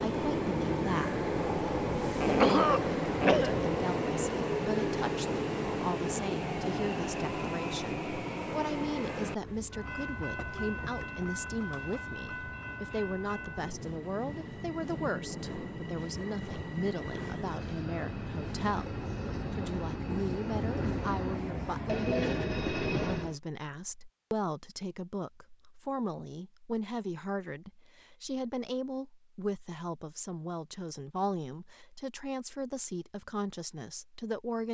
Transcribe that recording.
I quite believe that. The men faltered their delicacy, but it touched them, all the same, to hear this declaration. "What I mean is that Mr. Goodwood came out in the steamer with me. If they were not the best in the world, they were the worst, but there was nothing middling about an American hotel." "Should you like me better if I were your butler, David?" her husband asked. Well to take a book. Formerly, when heavy-hearted, she had been able, with the help of some well-chosen volume, to transfer the seat of consciousness to the organ